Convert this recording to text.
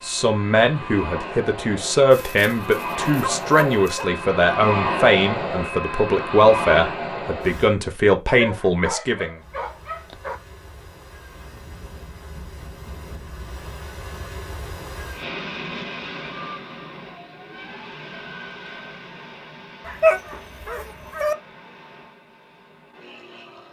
Some men who had hitherto served him but too strenuously for their own fame and for the public welfare had begun to feel painful misgivings.